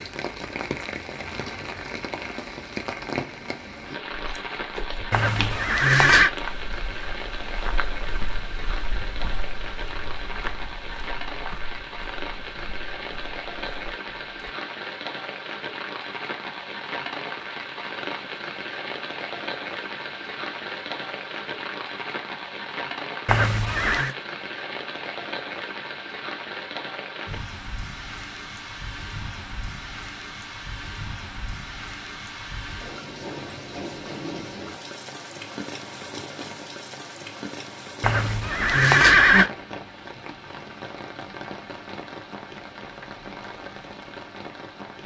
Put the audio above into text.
(no speech)